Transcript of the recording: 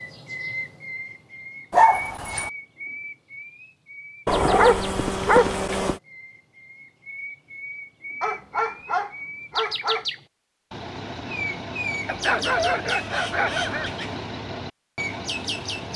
(no speech)